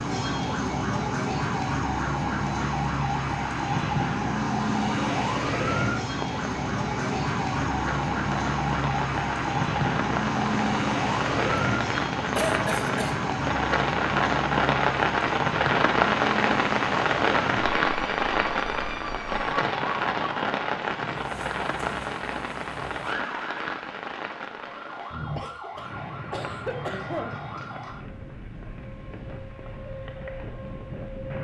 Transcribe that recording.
(no speech)